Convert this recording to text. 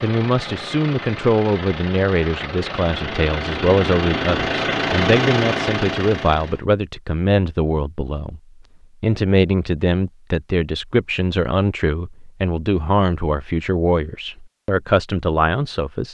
then we must assume the control over the narrators of this clash of tales as well as over the others, and beg them not simply to revile, but rather to commend the world below, intimating to them that their descriptions are untrue and will do harm to our future warriors. We are accustomed to lie on sofas,